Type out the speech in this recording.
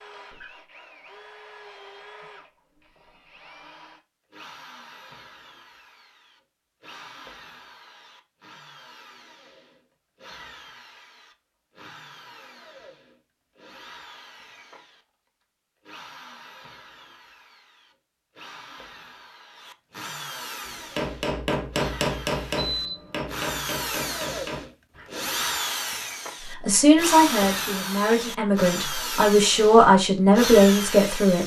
As soon as I heard she was married an emigrant, I was sure I should never be able to get through it.